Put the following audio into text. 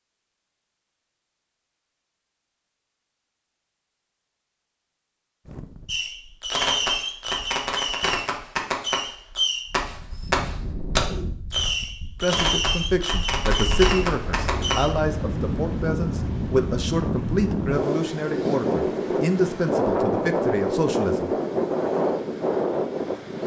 President's conviction that the city workers, allies of the poor peasants, will assure complete revolutionary order, indispensable to the victory of socialism.